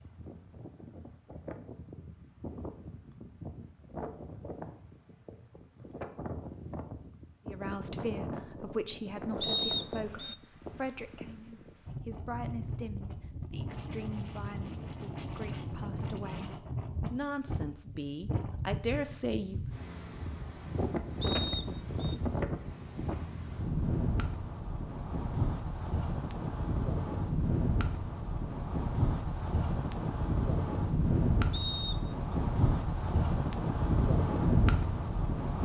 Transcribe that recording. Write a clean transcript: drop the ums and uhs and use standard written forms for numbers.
The aroused fear, of which he had not as yet spoken. Frederick came in. His brightness dimmed, the extreme violence of his grief passed away. Nonsense, Bee. I dare say you...